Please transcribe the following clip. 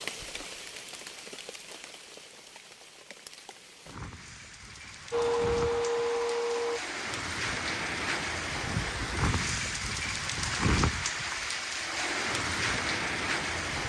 (no speech)